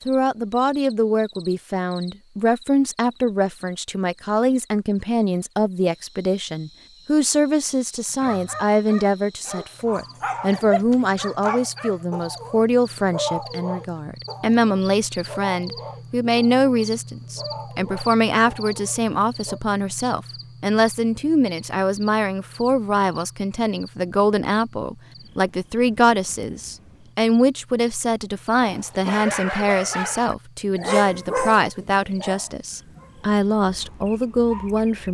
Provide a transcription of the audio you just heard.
Throughout the body of the work will be found reference after reference to my colleagues and companions of the expedition, whose services to science I have endeavored to set forth, and for whom I shall always feel the most cordial friendship and regard. And Mem unlaced her friend, who made no resistance, and performing afterwards the same office upon herself. In less than 2 minutes I was miring 4 rivals contending for the golden apple, like the 3 goddesses, and which would have set to defiance the handsome Paris himself to adjudge the prize without injustice. I lost all the gold won from